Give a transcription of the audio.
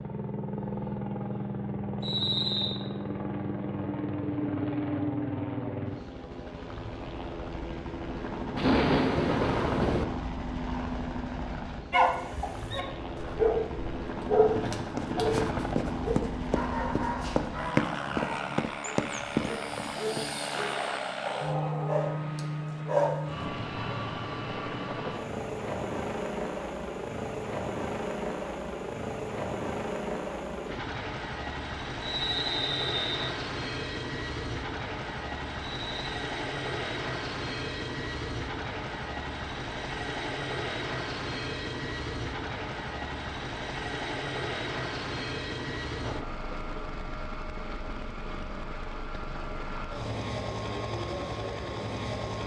(no speech)